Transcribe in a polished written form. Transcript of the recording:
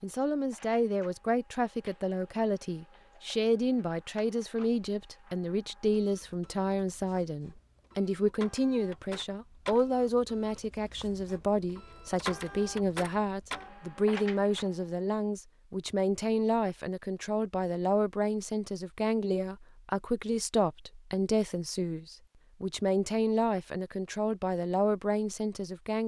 In Solomon's day there was great traffic at the locality, shared in by traders from Egypt and the rich dealers from Tyre and Sidon. And if we continue the pressure, all those automatic actions of the body, such as the beating of the heart, the breathing motions of the lungs, which maintain life and are controlled by the lower brain centers of ganglia, are quickly stopped, and death ensues, which maintain life and are controlled by the lower brain centers of ganglia.